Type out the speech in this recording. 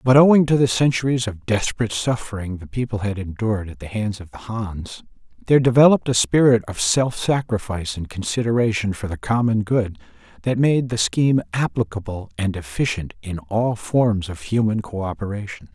But owing to the centuries of desperate suffering the people had endured at the hands of the Hans, there developed a spirit of self-sacrifice and consideration for the common good that made the scheme applicable and efficient in all forms of human cooperation.